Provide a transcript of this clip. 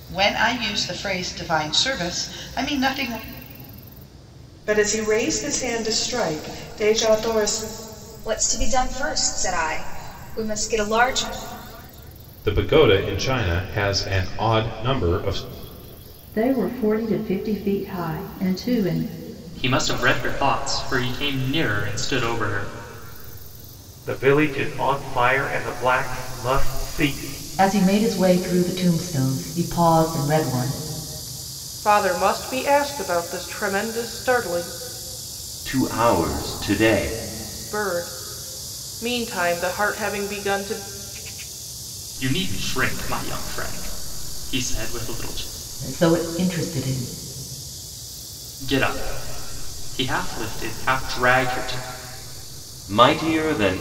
When I use the phrase divine service, I mean nothing. But as he raised his hand to strike, Dejah Thoris. What's to be done first, said I. We must get a large one. The pagoda in China has an odd number of... They were 40 to 50 feet high, and 2 in... He must have read her thoughts, for he came nearer and stood over her. The village is on fire, and the blacks must cease. As he made his way through the tombstones, he paused and read one. Father must be asked about this tremendous startling. 2 hours today. Bird. Meantime, the heart having begun to... You needn't shrink, my young friend, he said with a little... As though it interested him. Get up. He half lifted, half dragged her to... Mightier than